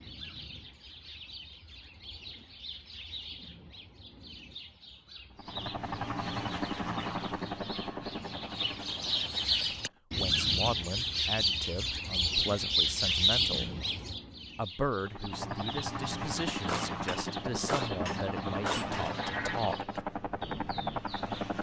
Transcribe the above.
Maudlin, adjective, unpleasantly sentimental. A bird whose neatest disposition suggested to someone that it might be taught to talk.